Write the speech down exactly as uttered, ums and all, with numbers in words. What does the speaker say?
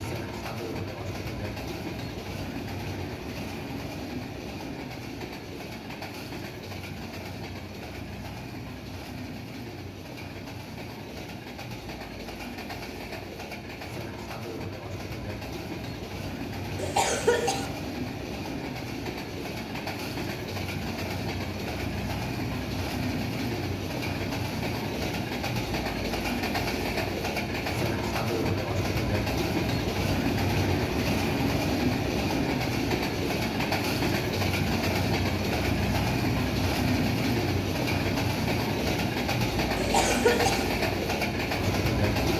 Thank you.